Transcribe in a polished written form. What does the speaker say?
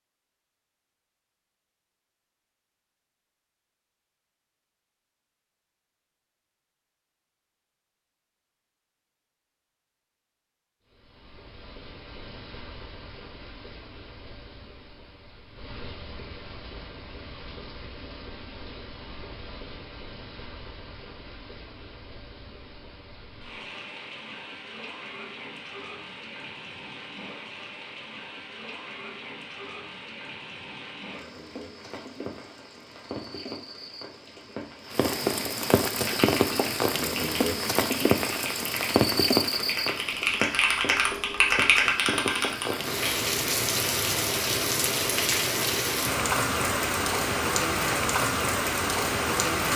(no speech)